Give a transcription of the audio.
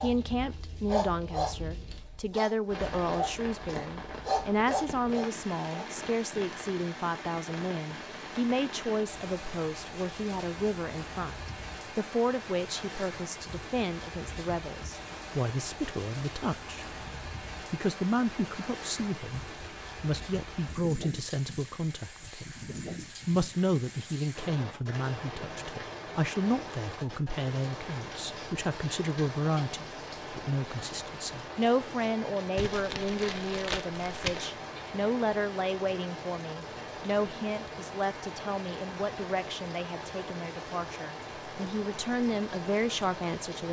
He encamped near Doncaster, together with the Earl of Shrewsbury, and as his army was small, scarcely exceeding 5,000 men, he made choice of a post where he had a river in front, the ford of which he purposed to defend against the rebels. Why the spittle and the touch? Because the man who could not see him must yet be brought into sensible contact with him, must know that the healing came from the man who touched him. I shall not therefore compare their accounts, which have considerable variety, but no consistency. No friend or neighbour lingered near with a message, no letter lay waiting for me, no hint was left to tell me in what direction they had taken their departure, and he returned them a very sharp answer to